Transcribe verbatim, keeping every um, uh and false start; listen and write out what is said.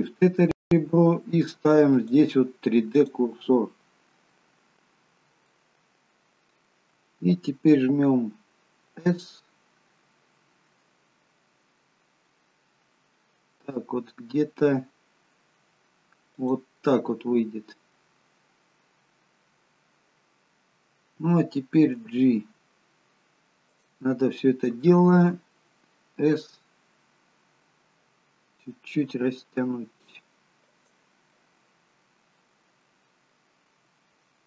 это ребро и ставим здесь вот три дэ курсор. И теперь жмем S. Так вот где-то вот так вот выйдет. Ну а теперь G. Надо все это дело S чуть-чуть растянуть.